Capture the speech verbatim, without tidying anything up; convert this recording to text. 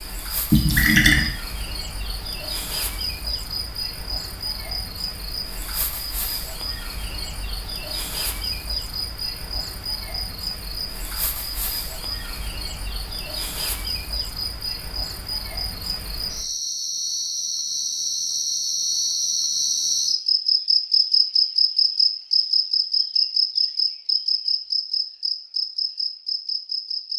(no speech)